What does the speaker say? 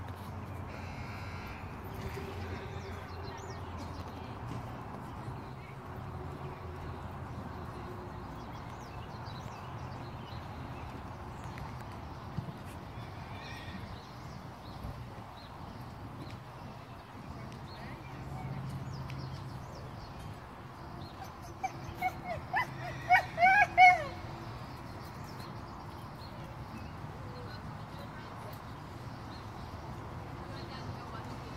(no speech)